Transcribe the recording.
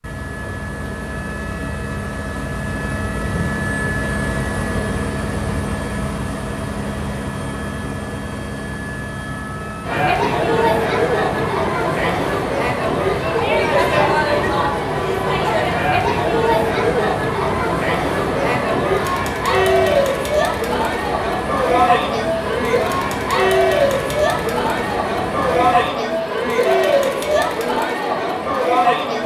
(no speech)